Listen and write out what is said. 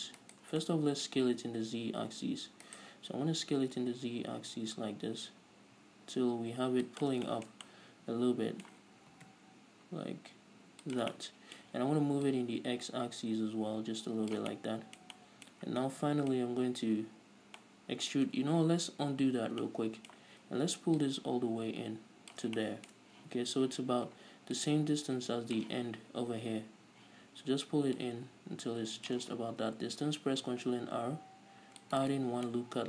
First off, let's scale it in the z-axis. So I'm going to scale it in the z-axis like this till we have it pulling up a little bit like that. And I want to move it in the x-axis as well, just a little bit like that. And now finally I'm going to extrude. You know, let's undo that real quick and let's pull this all the way in to there. Okay, so it's about the same distance as the end over here. So just pull it in until it's just about that distance. Press Ctrl and R, add in one loop cut